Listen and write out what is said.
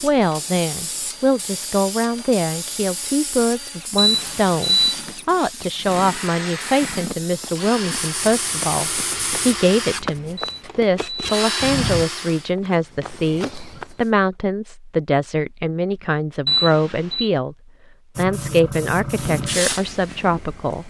Well then, we'll just go around there and kill 2 birds with 1 stone. I ought to show off my new phaeton to Mr. Wilmington first of all. He gave it to me. The Los Angeles region has the sea, the mountains, the desert, and many kinds of grove and field. Landscape and architecture are subtropical.